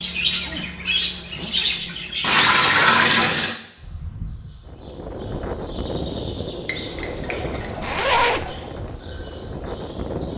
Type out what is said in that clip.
(no speech)